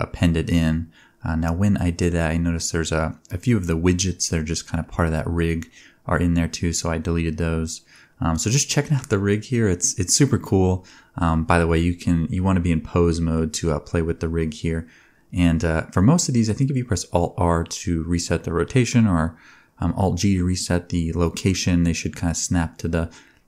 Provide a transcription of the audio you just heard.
appended in. Now when I did that, I noticed there's a few of the widgets that are just kind of part of that rig are in there too, so I deleted those. So just checking out the rig here, it's super cool. By the way, you want to be in pose mode to play with the rig here. And for most of these, I think if you press Alt-R to reset the rotation or Alt-G to reset the location, they should kind of snap to the